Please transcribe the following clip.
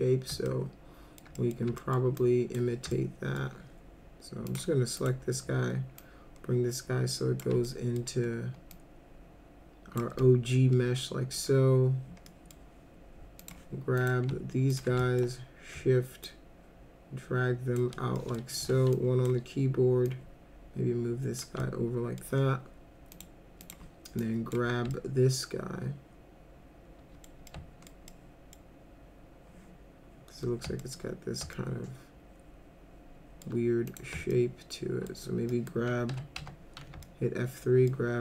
shape, so we can probably imitate that. So I'm just going to select this guy, bring this guy so it goes into our OG mesh like so. Grab these guys, shift, drag them out like so, one on the keyboard. Maybe move this guy over like that. And then grab this guy. So it looks like it's got this kind of weird shape to it. So maybe hit F3, grab